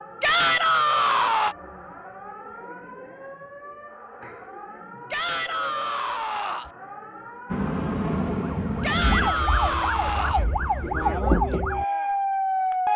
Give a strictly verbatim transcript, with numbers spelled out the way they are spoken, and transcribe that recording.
Get off! Get off! Get off!